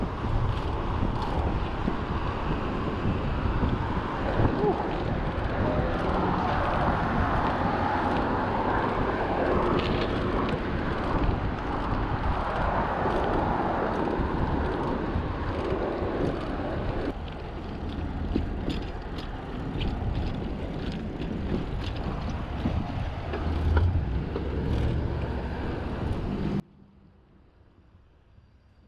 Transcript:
(no speech)